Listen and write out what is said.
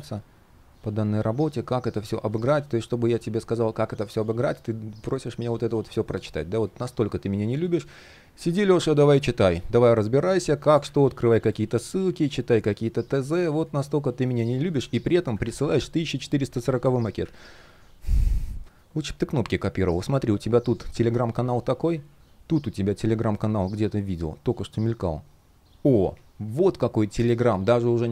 по данной работе, как это все обыграть. То есть, чтобы я тебе сказал, как это все обыграть, ты просишь меня вот это вот все прочитать. Да, вот настолько ты меня не любишь. Сиди, Леша, давай читай, давай разбирайся, как, что, открывай какие-то ссылки, читай какие-то ТЗ. Вот настолько ты меня не любишь и при этом присылаешь 1440 макет. Лучше бы ты кнопки копировал. Смотри, у тебя тут телеграм-канал такой, тут у тебя телеграм-канал где-то видел, только что мелькал. О, вот какой телеграм, даже уже